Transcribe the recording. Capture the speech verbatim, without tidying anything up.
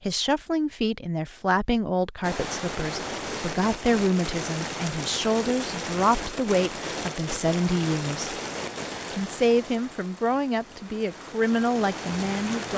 His shuffling feet in their flapping old carpet slippers forgot their rheumatism, and his shoulders dropped the weight of their seventy years. And save him from growing up to be a criminal like the man who brought